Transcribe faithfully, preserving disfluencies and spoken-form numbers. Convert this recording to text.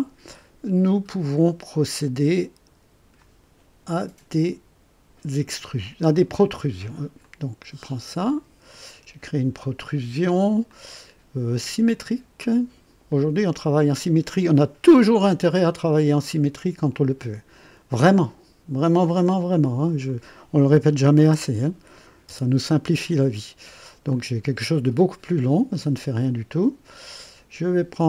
nous pouvons procéder à des extrusions, à des protrusions. Donc je prends ça, je crée une protrusion euh, symétrique. Aujourd'hui on travaille en symétrie, on a toujours intérêt à travailler en symétrie quand on le peut. Vraiment, vraiment, vraiment, vraiment. Hein. Je, on ne le répète jamais assez. Hein. Ça nous simplifie la vie. Donc j'ai quelque chose de beaucoup plus long, mais ça ne fait rien du tout. Je vais prendre